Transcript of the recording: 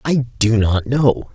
I do not know.